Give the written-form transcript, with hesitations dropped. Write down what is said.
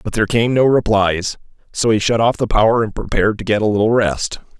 But there came no replies, so he shut off the power and prepared to get a little rest.